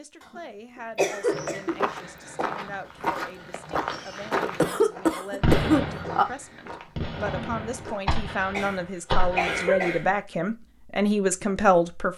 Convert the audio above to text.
Mr. Clay had also been anxious to stand out for a distinct abandonment in the alleged pressman, but upon this point he found none of his colleagues ready to back him, and he was compelled